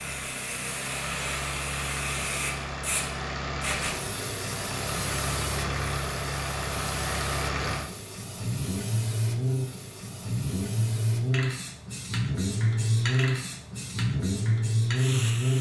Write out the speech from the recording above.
(no speech)